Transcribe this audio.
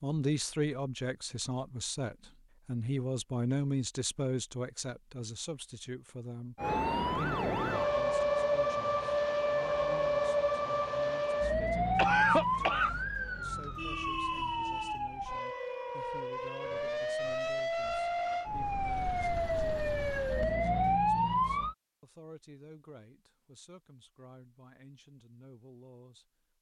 On these three objects his heart was set, and he was by no means disposed to accept as a substitute for them. So precious in his estimation that he regarded it with some indulgence, even when authority, though great, was circumscribed by ancient and noble laws,